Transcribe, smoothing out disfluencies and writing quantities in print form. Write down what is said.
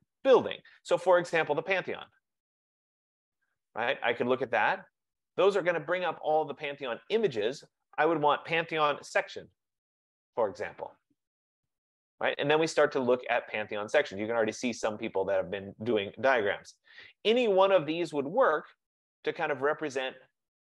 building. So for example, the Pantheon, right? I could look at that. Those are going to bring up all the Pantheon images. I would want Pantheon section, for example, right? And then we start to look at Pantheon section. You can already see some people that have been doing diagrams. Any one of these would work to kind of represent